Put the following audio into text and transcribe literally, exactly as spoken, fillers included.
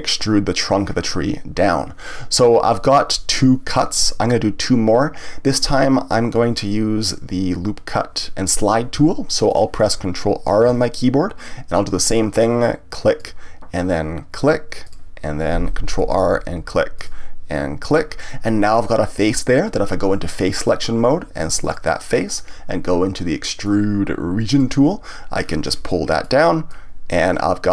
extrude the trunk of the tree down. So I've got two cuts. I'm going to do two more. This time I'm going to use the loop cut and slide tool. So I'll press Control R on my keyboard and I'll do the same thing, click and then click and then Control R and click and click. And now I've got a face there that if I go into face selection mode and select that face and go into the extrude region tool, I can just pull that down and I've got